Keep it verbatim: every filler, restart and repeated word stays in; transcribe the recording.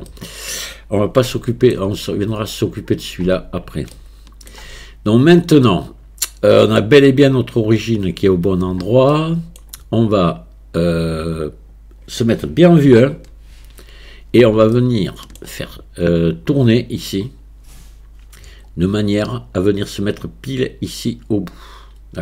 On va pas s'occuper, on viendra s'occuper de celui-là après. Donc maintenant, euh, on a bel et bien notre origine qui est au bon endroit. On va euh, se mettre bien en vue un et on va venir faire euh, tourner ici de manière à venir se mettre pile ici au bout.